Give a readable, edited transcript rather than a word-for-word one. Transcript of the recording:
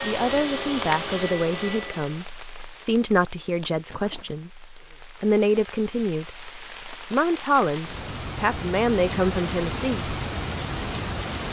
The other, looking back over the way he had come, seemed not to hear Jed's question, and the native continued, "Mine's Holland. Half the man they come from Tennessee."